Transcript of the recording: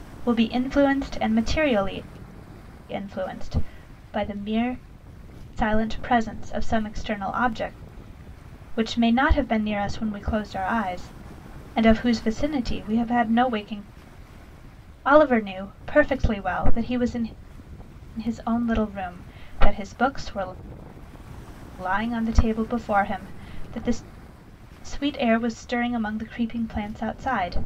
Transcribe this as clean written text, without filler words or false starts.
will be influenced and materially influenced by the mere silent presence of some external object, which may not have been near us when we closed our eyes, and of whose vicinity we have had no waking. Oliver knew perfectly well that he was in his own little room, that his books were lying on the table before him, that the sweet air was stirring among the creeping plants outside,